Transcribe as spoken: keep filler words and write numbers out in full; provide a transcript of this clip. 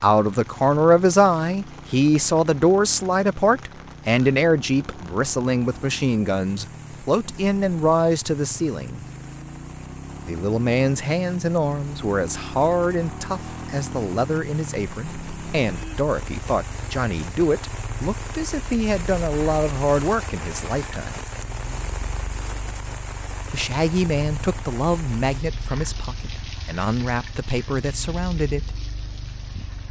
Out of the corner of his eye, he saw the doors slide apart and an air jeep bristling with machine guns float in and rise to the ceiling. The little man's hands and arms were as hard and tough as the leather in his apron, and Dorothy thought Johnny Dooit looked as if he had done a lot of hard work in his lifetime. The Shaggy Man took the love magnet from his pocket and unwrapped the paper that surrounded it.